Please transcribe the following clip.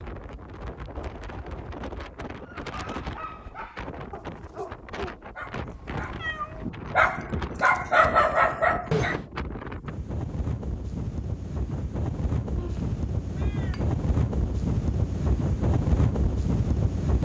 (no speech)